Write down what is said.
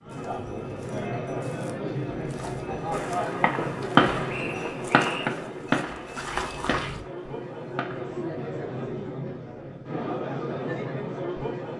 (no speech)